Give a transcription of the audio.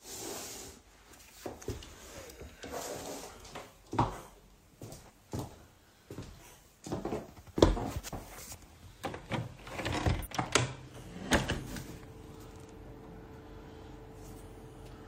(no speech)